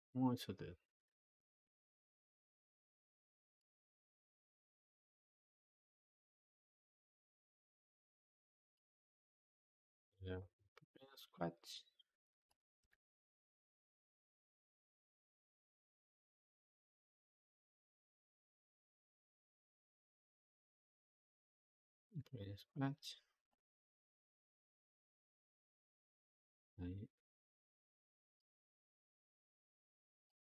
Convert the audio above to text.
Muito Deus. Já. Menos 4. Menos 4. Aí.